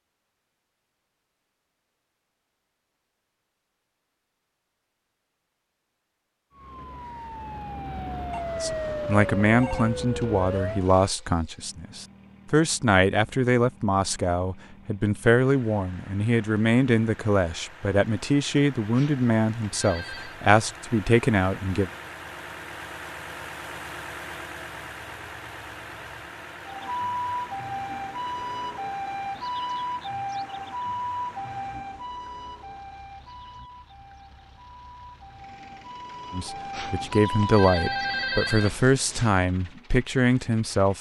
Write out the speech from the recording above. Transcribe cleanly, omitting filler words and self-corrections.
Like a man plunged into water, he lost consciousness. First night after they left Moscow had been fairly warm, and he had remained in the caleche, but at Mytishy the wounded man himself asked to be taken out and given. Which gave him delight, but for the first time, picturing to himself